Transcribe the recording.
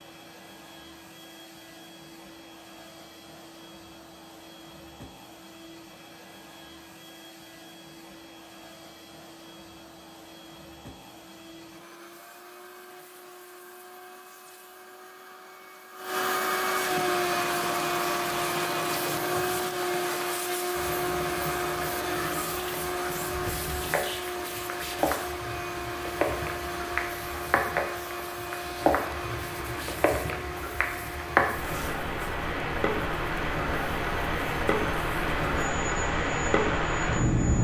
(no speech)